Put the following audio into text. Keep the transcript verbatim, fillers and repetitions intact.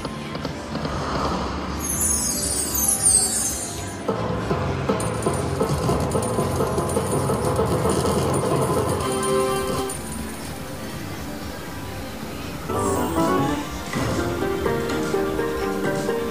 (no speech)